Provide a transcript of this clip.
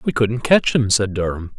We couldn't catch him, said Durham.